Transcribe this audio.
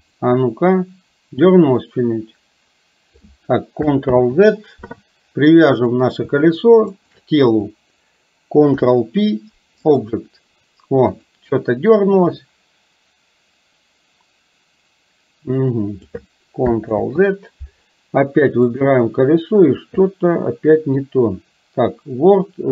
А ну-ка, дернулось что-нибудь. Так, Ctrl-Z. Привяжем наше колесо к телу. Ctrl-P. Object. О, что-то дернулось. Угу. Ctrl-Z. Опять выбираем колесо и что-то опять не то. Так, Word.